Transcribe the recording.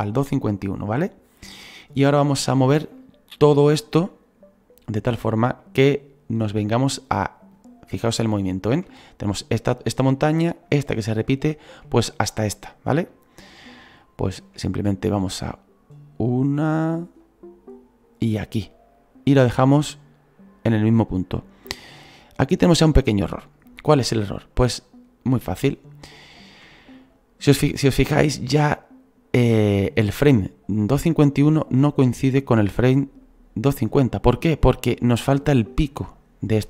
al 251, ¿vale? Y ahora vamos a mover todo esto de tal forma que nos vengamos a... Fijaos el movimiento, ¿eh? Tenemos esta montaña, esta que se repite, pues hasta esta, ¿vale? Pues simplemente vamos a una y aquí. Y lo dejamos en el mismo punto. Aquí tenemos ya un pequeño error. ¿Cuál es el error? Pues muy fácil. Si os fijáis, ya el frame 251 no coincide con el frame 250. ¿Por qué? Porque nos falta el pico de